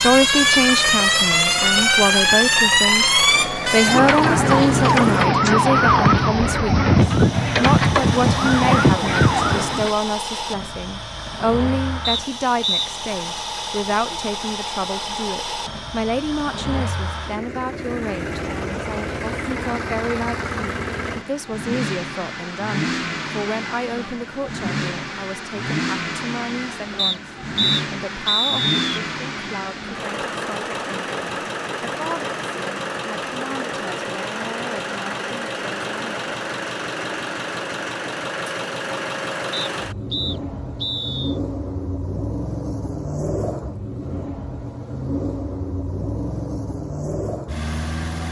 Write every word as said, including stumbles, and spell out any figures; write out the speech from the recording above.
Dorothy changed countenance, and, while they both listened, they heard on the stillness of the night music of uncommon sweetness. Not but what he may have meant to bestow on us his blessing, only that he died next day, without taking the trouble to do it. My Lady Marchioness was then about your age, and I had often felt very like you. This was easier thought than done, for when I opened the courtyard door, I was taken up to my knees at once, and the power of the distant cloud prevented further anything. The father, it seemed, had commanded her to lay her head in my